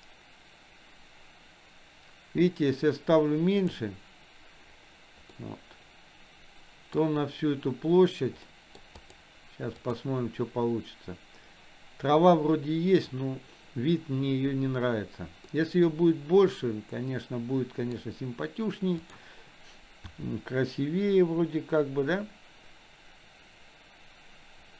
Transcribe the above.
Видите, если я ставлю меньше, вот, то на всю эту площадь, сейчас посмотрим, что получится. Трава вроде есть, но вид мне ее не нравится. Если ее будет больше, конечно, будет, конечно, симпатичней, красивее вроде как бы, да.